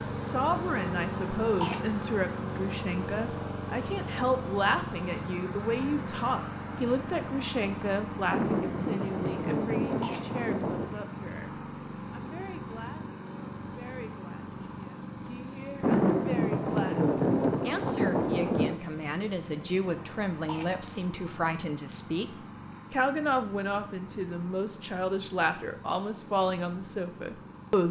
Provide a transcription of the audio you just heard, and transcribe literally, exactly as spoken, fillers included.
Sovereign, I suppose, interrupted Grushenka. I can't help laughing at you, the way you talk. He looked at Grushenka, laughing continually, and bringing his chair close up to her. I'm very glad, very glad, Evia. Do you hear? I'm very glad. Answer, he again commanded, as the Jew with trembling lips seemed too frightened to speak. Kalganov went off into the most childish laughter, almost falling on the sofa.